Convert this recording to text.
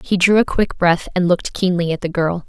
He drew a quick breath and looked keenly at the girl.